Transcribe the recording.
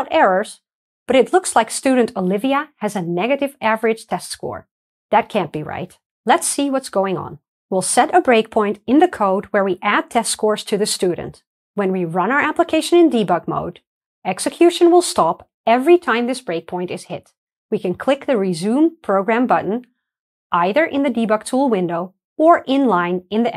errors, but it looks like student Olivia has a negative average test score. That can't be right. Let's see what's going on. We'll set a breakpoint in the code where we add test scores to the student. When we run our application in debug mode, execution will stop every time this breakpoint is hit. We can click the Resume Program button either in the debug tool window or inline in the